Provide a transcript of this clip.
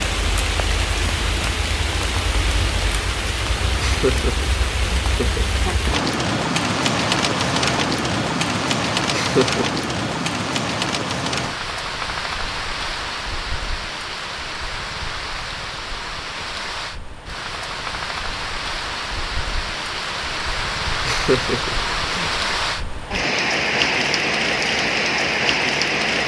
(no speech)